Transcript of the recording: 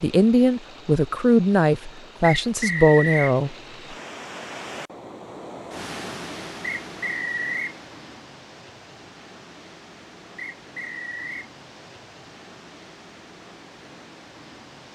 The Indian, with a crude knife, fashions his bow and arrow.